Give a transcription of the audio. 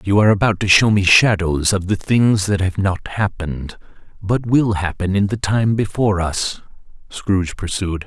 You are about to show me shadows of the things that have not happened, but will happen in the time before us, Scrooge pursued.